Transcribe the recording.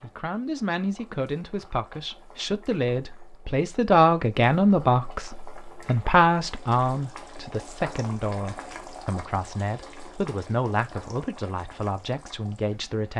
He crammed as many as he could into his pocket, shut the lid, placed the dog again on the box, and passed on to the second door. From across Ned, but there was no lack of other delightful objects to engage their attention.